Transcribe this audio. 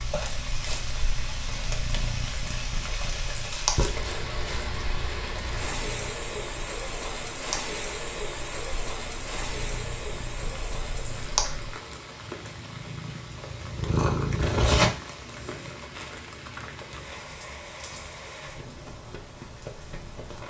(no speech)